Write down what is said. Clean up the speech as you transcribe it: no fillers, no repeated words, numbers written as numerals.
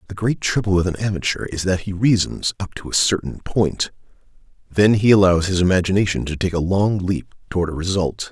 The great trouble with an amateur is that he reasons up to a certain point. Then he allows his imagination to take a long leap toward a result.